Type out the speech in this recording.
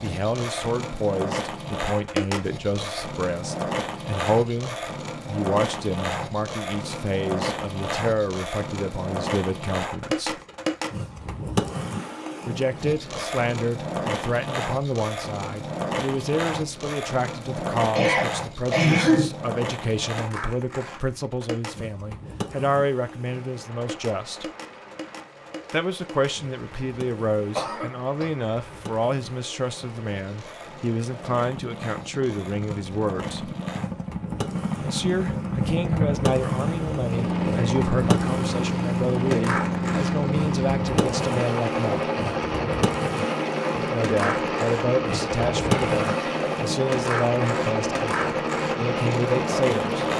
He held his sword poised, the point aimed at Joseph's breast, and holding, he watched him, marking each phase of the terror reflected upon his vivid countenance. Rejected, slandered, and threatened upon the one side, he was irresistibly attracted to the cause which the prejudices of education and the political principles of his family had already recommended as the most just. That was the question that repeatedly arose, and oddly enough, for all his mistrust of the man, he was inclined to account true the ring of his words. Monsieur, a king who has neither army nor money, as you have heard my conversation with my brother Louis, has no means of acting against a man like mine. No doubt, while the boat was detached from the boat, as soon as the latter had cast anchor, and it came with 8 sailors.